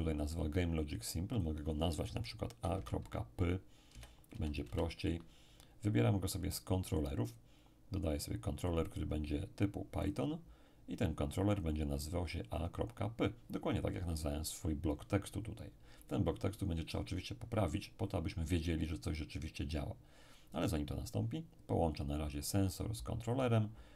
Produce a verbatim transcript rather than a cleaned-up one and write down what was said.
Tutaj nazywa GameLogic Simple, mogę go nazwać na przykład a.p, będzie prościej. Wybieram go sobie z kontrolerów, dodaję sobie kontroler, który będzie typu Python i ten kontroler będzie nazywał się a.p, dokładnie tak jak nazwałem swój blok tekstu tutaj. Ten blok tekstu będzie trzeba oczywiście poprawić, po to abyśmy wiedzieli, że coś rzeczywiście działa. Ale zanim to nastąpi, połączę na razie sensor z kontrolerem